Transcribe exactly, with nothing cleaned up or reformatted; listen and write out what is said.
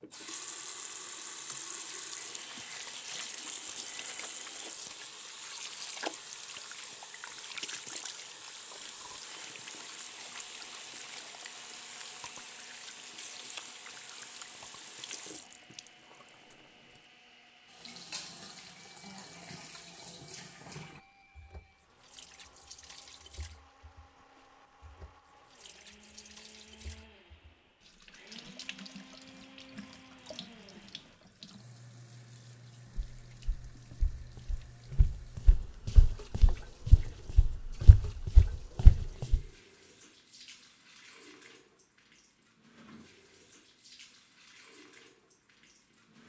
(no speech)